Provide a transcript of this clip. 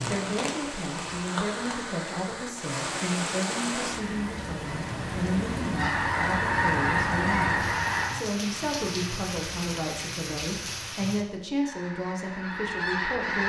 Their global account being endeavoring to catch all of the sales in the revenue receiving the time and the moving up all the carriers are not. So himself would be puzzled on the rights of delay, and yet the Chancellor draws up an official report